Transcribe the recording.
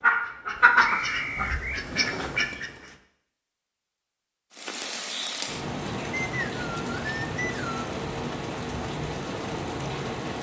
(no speech)